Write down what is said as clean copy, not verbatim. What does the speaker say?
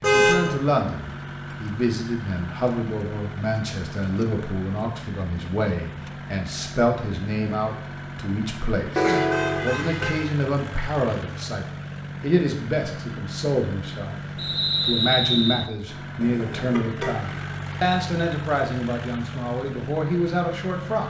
Return to London, he visited and hovered over Manchester and Liverpool and Oxford on his way, and spelt his name out to each place. It was an occasion of unparalleled excitement. He did his best to console himself, to imagine matters near the turn of the tide. Fast and enterprising about young Smallwood before he was out of short front.